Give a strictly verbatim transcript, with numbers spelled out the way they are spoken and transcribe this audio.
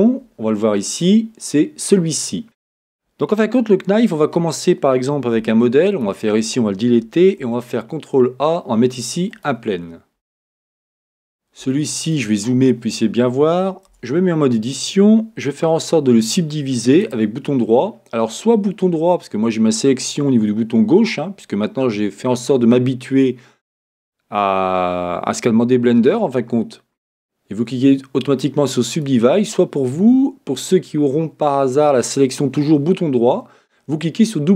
On va le voir ici, c'est celui-ci. Donc en fin de compte, le knife, on va commencer par exemple avec un modèle. On va faire ici, on va le dilater et on va faire contrôle A, on va mettre ici un plane. Celui-ci, je vais zoomer, puissiez bien voir. Je vais mettre en mode édition. Je vais faire en sorte de le subdiviser avec bouton droit. Alors soit bouton droit, parce que moi j'ai ma sélection au niveau du bouton gauche, hein, puisque maintenant j'ai fait en sorte de m'habituer à, à ce qu'a demandé Blender en fin de compte. Et vous cliquez automatiquement sur Subdivide, soit pour vous, pour ceux qui auront par hasard la sélection toujours bouton droit, vous cliquez sur double